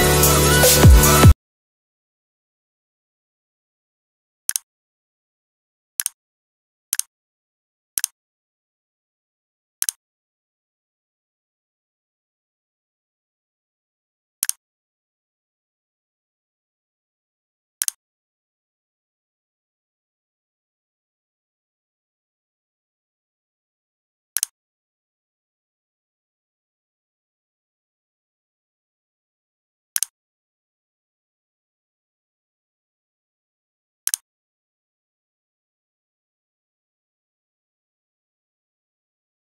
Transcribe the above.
(no speech)